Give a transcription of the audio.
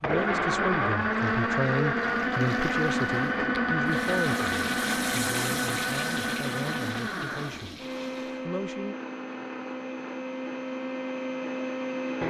Whoever's dissuaded him can betray and impetuosity usually follows him. Emotion